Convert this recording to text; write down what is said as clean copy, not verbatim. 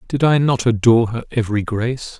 Did I not adore her every grace?